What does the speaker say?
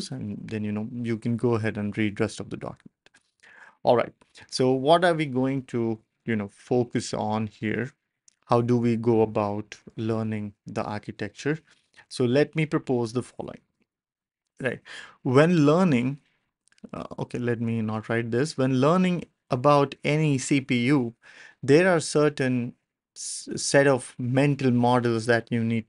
and then you can go ahead and read rest of the document. All right, so what are we going to focus on here? How do we go about learning the architecture? So let me propose the following. Right, when learning, okay, let me not write this. When learning about any CPU, there are certain set of mental models that you need